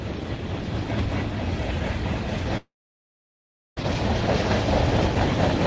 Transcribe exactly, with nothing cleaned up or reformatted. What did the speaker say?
(no speech)